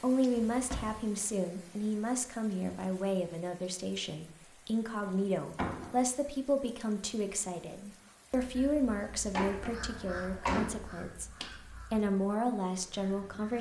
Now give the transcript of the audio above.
Only we must have him soon, and he must come here by way of another station, incognito, lest the people become too excited. For few remarks of no particular consequence, and a more or less general conversation